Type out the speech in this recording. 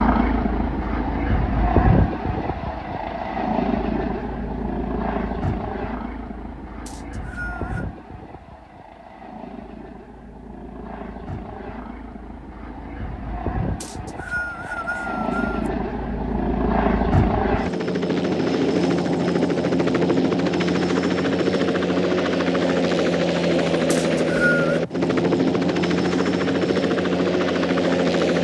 (no speech)